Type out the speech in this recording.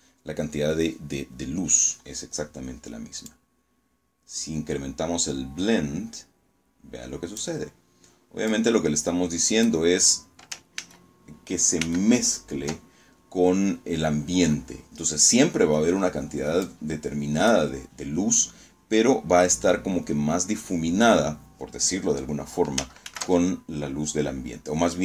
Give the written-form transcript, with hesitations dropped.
la cantidad de luz es exactamente la misma. Si incrementamos el blend, vean lo que sucede. Obviamente lo que le estamos diciendo es que se mezcle con el ambiente. Entonces siempre va a haber una cantidad determinada de luz, pero va a estar como que más difuminada, por decirlo de alguna forma, con la luz del ambiente. O más bien